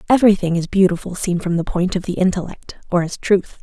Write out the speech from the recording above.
Everything is beautiful seen from the point of the intellect, or as truth.